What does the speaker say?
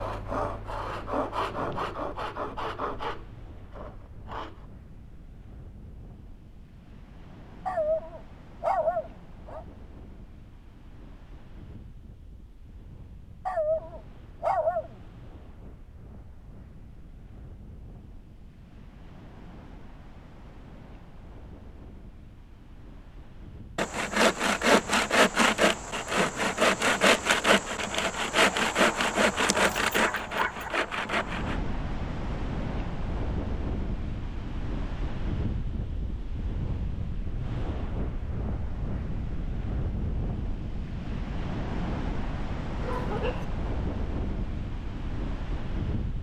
(no speech)